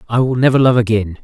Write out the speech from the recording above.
I will never love again.